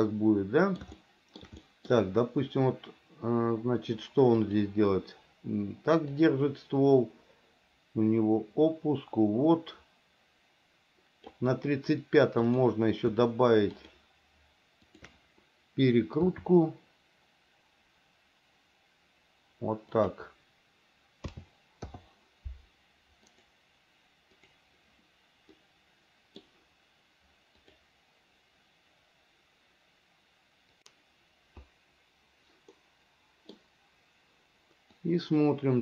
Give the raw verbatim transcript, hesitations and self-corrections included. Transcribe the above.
как будет, да? Так, допустим, вот, значит, что он здесь делает? Так держит ствол. У него опуск, увод. На тридцать пятом можно еще добавить перекрутку. Вот так. И смотрим.